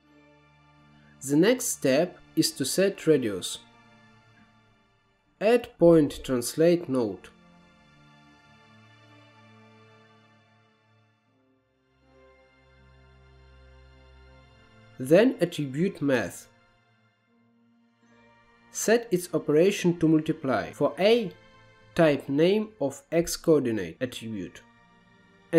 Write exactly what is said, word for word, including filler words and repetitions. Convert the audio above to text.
The next step is to set radius. Add point translate node. Then attribute math. Set its operation to multiply. For a, type name of x-coordinate attribute.